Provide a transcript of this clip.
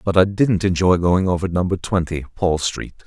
but I didn't enjoy going over number 20 Paul Street.